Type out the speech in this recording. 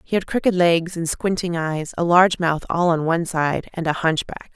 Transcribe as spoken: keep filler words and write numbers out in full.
He had crooked legs and squinting eyes, a large mouth all on one side, and a hunchback.